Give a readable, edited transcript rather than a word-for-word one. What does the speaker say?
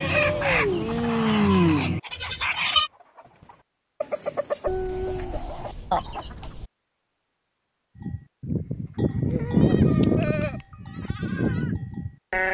(no speech)